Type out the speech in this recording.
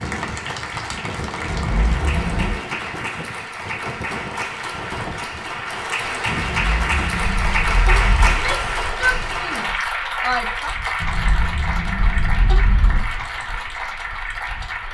Harika.